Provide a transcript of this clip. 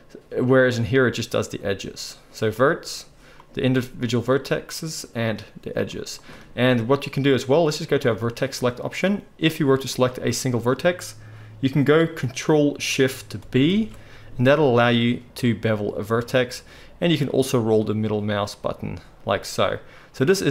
whereas in here it just does the edges. So verts, the individual vertexes, and the edges. And what you can do as well, let's just go to our vertex select option. If you were to select a single vertex, you can go Control-Shift-B, and that'll allow you to bevel a vertex. And you can also roll the middle mouse button like so. So this is